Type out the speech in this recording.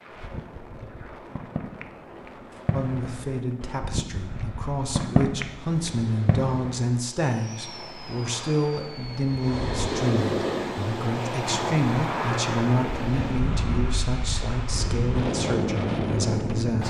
Hung the faded tapestry across which huntsmen and dogs and stags were still dimly streaming, and a great extremely that you will not permit me to use such slight scale and surgery as I possess.